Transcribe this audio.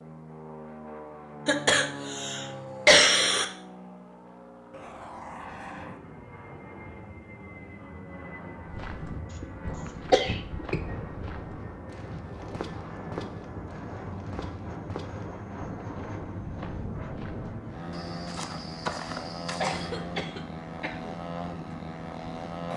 (no speech)